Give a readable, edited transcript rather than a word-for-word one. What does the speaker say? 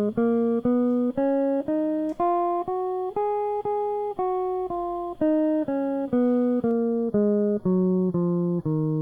(no speech)